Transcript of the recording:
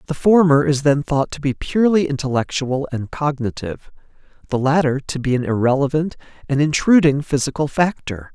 The former is then thought to be purely intellectual and cognitive, the latter to be an irrelevant and intruding physical factor.